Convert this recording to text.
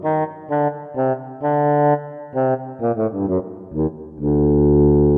(no speech)